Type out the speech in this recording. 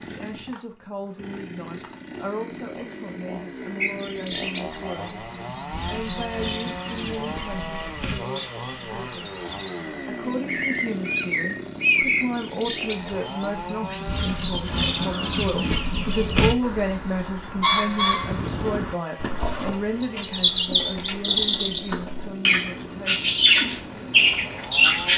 The ashes of coals in midnight are also excellent music for Melorio hymnless work, and they are used in the invocations for the worship. According to the humus theory, quicklime ought to exert the most noxious influence upon the soil, because all organic matters contained in it are destroyed by it, and rendered incapable of yielding their humus to a new vegetation.